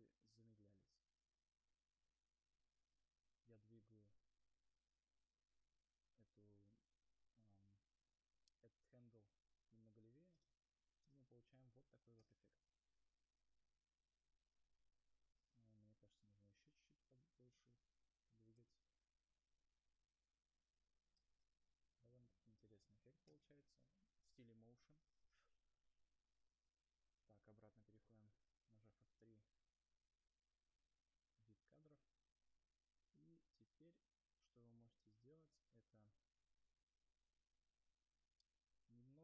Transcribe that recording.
замедлялись. Я двигаю этот handle немного левее, и мы получаем вот такой вот эффект. Мне кажется, нужно еще чуть-чуть больше двигать. Довольно-таки интересный эффект получается в стиле motion. Так, обратно переходим, нажав F3, вид кадров. И теперь, что вы можете сделать, это немного